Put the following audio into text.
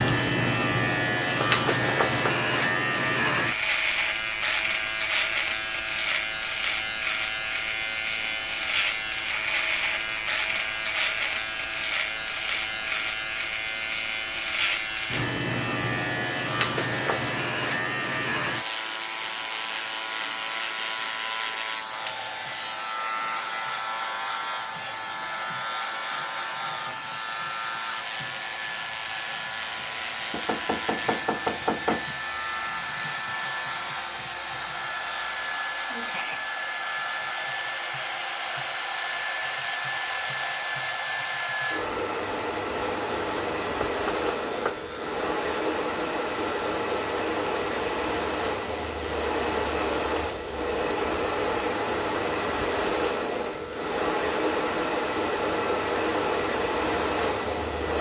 (no speech)